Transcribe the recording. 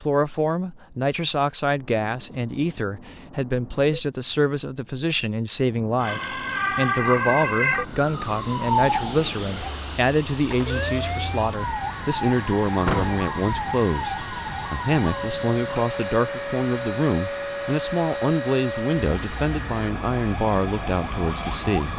Chloroform, nitrous oxide gas, and ether had been placed at the service of the physician in saving life, and the revolver, gun cotton, and nitroglycerin added to the agencies for slaughter. This inner door Montgomery at once closed. A hammock was slung across the darker corner of the room, and a small unglazed window defended by an iron bar looked out towards the sea.